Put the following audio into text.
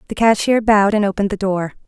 The cashier bowed and opened the door.